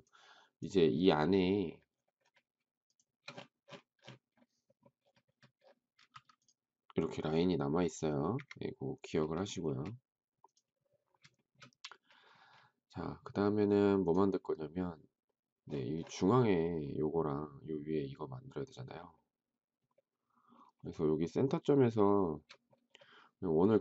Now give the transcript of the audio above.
이제 이 안에 이렇게 라인이 남아 있어요. 이거 기억을 하시고요. 자, 그 다음에는 뭐 만들 거냐면, 이 중앙에 요거랑 요 위에 이거 만들어야 되잖아요. 그래서 여기 센터점에서 원을